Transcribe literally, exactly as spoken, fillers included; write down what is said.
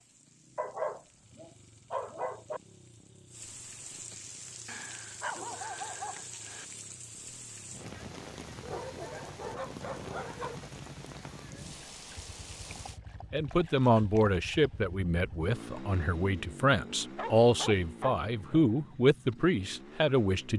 And put them on board a ship that we met with on her way to France, all save five who, with the priest, had a wish to